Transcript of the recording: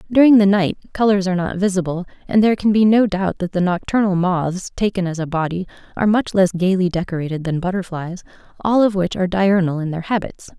During the night, colors are not visible, and there can be no doubt that the nocturnal moths, taken as a body, are much less gaily decorated than butterflies, all of which are diurnal in their habits.